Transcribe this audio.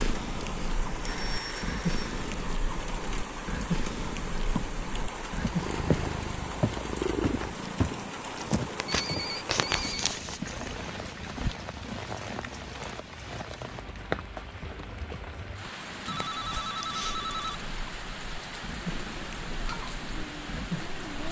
(no speech)